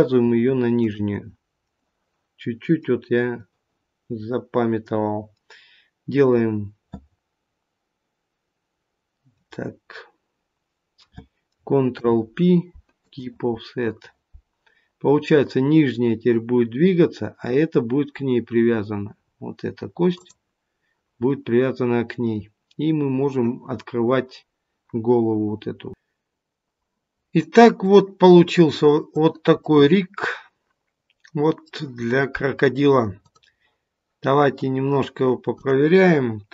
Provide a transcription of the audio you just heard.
Показываем ее на нижнюю. Чуть-чуть вот я запамятовал. Делаем так. Ctrl-P, Keep Offset. Получается, нижняя теперь будет двигаться, а это будет к ней привязано. Вот эта кость будет привязана к ней. И мы можем открывать голову вот эту. Итак, вот получился вот такой риг. Вот для крокодила. Давайте немножко его попроверяем.